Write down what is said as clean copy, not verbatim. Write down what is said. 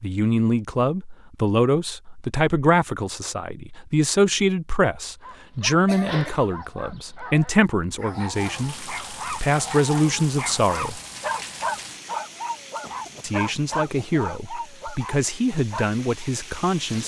the Union League Club, the Lotos, the Typographical Society, the Associated Press, German and colored clubs, and temperance organizations passed resolutions of sorrow. Like a hero, because he had done what his conscience